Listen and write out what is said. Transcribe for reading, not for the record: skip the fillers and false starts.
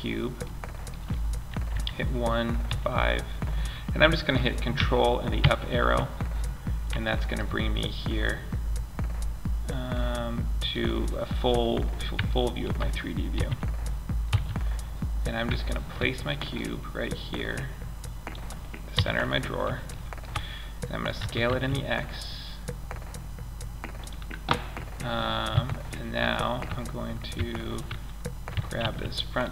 cube, hit 1, 5, and I'm just going to hit Control and the up arrow, and that's going to bring me here to a full view of my 3D view. And I'm just going to place my cube right here, the center of my drawer, and I'm going to scale it in the X. And now I'm going to grab this front